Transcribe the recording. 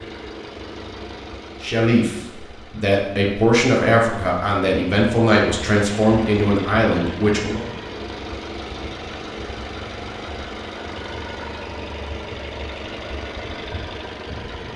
Shelif, that a portion of Africa on that eventful night was transformed into an island which